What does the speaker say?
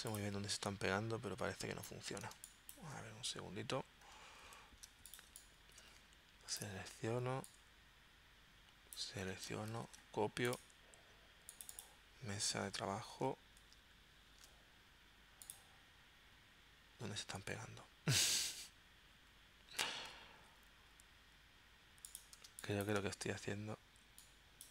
No sé muy bien dónde se están pegando, pero parece que no funciona. A ver, un segundito. Selecciono, copio, mesa de trabajo. ¿Dónde se están pegando? Creo que lo que estoy haciendo